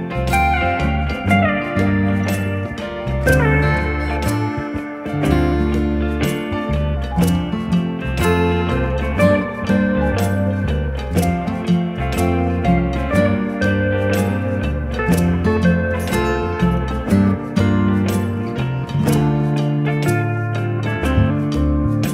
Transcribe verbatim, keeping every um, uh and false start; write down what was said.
(no speech)